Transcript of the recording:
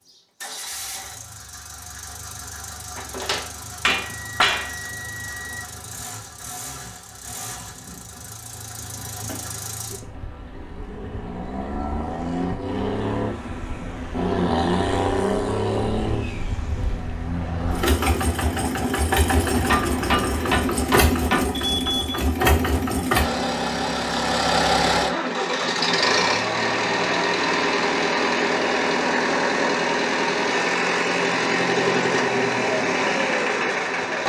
(no speech)